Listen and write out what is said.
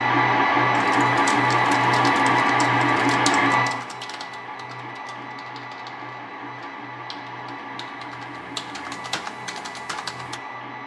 (no speech)